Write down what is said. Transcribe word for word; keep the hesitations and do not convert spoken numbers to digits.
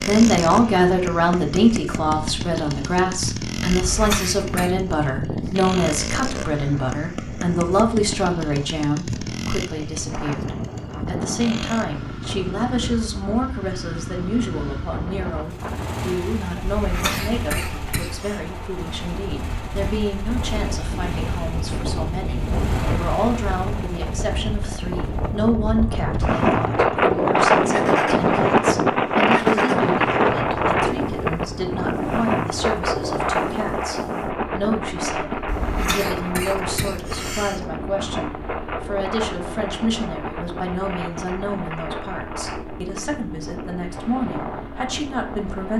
Then they all gathered around the dainty cloth spread on the grass, and the slices of bread and butter, known as cut bread and butter, and the lovely strawberry jam quickly disappeared. At the same time, she lavishes more caresses than usual upon Nero, who, not knowing what to make of it, looks very foolish indeed. There being no chance of finding homes for so many, they were all drowned with the exception of three. No one cat, they thought, could more sense than ten cats, and it was equally evident that three kittens did not require the services of two cats. No, she said, exhibiting no sort of surprise at my question, for a dish of French missionary was by no means unknown in those parts. He made a second visit the next morning, had she not been prevented